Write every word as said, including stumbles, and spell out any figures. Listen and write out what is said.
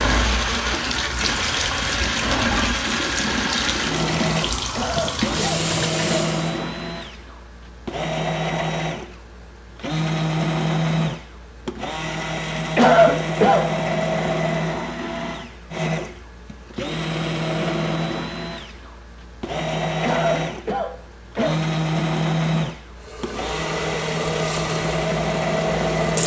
(no speech)